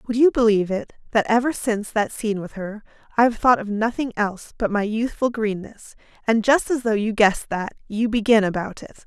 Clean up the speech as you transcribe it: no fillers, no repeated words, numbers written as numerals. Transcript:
Would you believe it, that ever since that scene with her, I've thought of nothing else but my youthful greenness, and just as though you guessed that, you begin about it.